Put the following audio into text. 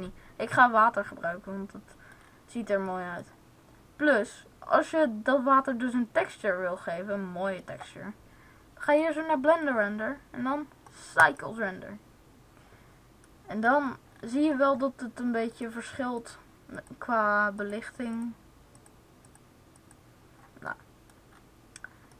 niet. Ik ga water gebruiken, want het ziet er mooi uit. Plus, als je dat water dus een texture wil geven, een mooie texture, dan ga je hier zo naar Blender Render en dan Cycles Render. En dan zie je wel dat het een beetje verschilt qua belichting. Nou.